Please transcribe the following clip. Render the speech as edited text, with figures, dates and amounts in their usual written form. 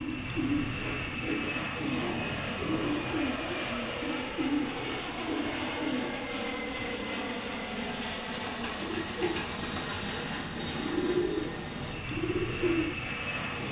(no speech)